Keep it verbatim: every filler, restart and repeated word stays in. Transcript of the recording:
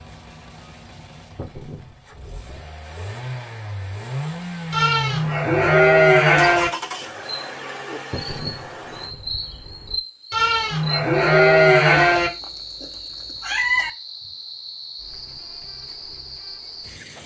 (no speech)